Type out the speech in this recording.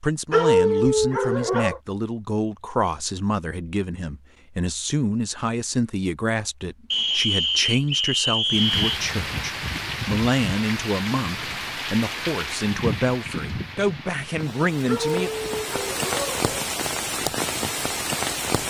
Prince Milan loosened from his neck the little gold cross his mother had given him, and as soon as Hyacinthia grasped it, she had changed herself into a church, Milan into a monk, and the horse into a belfry. "Go back and bring them to me."